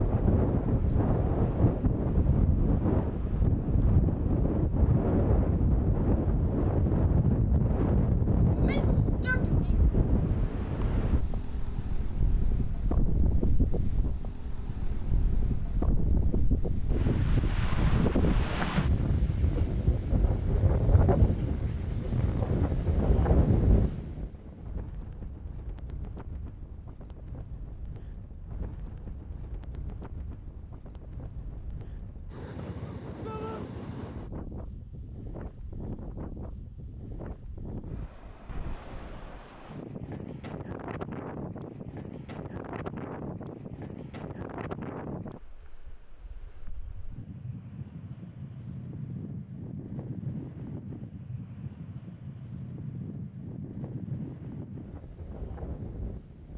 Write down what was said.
Mr. Pink.